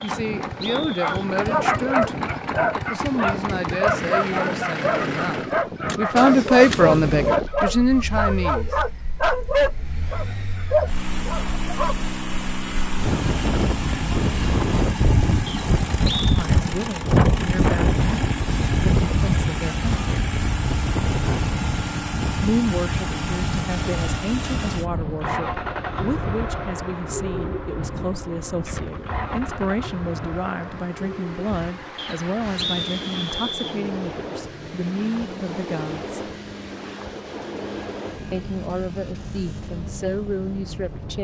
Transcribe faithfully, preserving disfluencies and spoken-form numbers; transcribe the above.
You see, the other devil murdered Staunton. For some reason, I dare say you understand it now. We found a paper on the beggar, written in Chinese. Moon worship appears to have been as ancient as water worship, with which, as we have seen, it was closely associated. Inspiration was derived by drinking blood, as well as by drinking intoxicating liquors, the mead of the gods. Making all of it a thief, and so ruin his reputation.